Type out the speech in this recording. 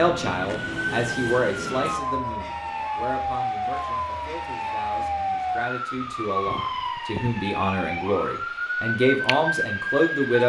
child as he were a slice of the moon, whereupon the merchant fulfilled his vows and his gratitude to Allah, to whom be honor and glory, and gave alms and clothed the widow